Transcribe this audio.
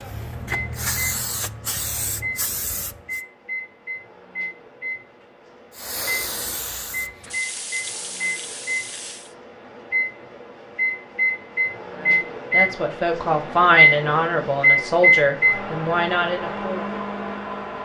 That's what folk call fine and honorable in a soldier, and why not in a poet?